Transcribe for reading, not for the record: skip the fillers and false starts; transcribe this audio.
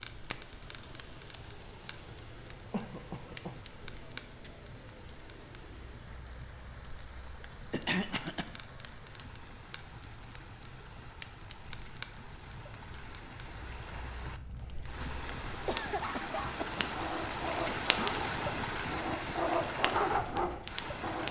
(no speech)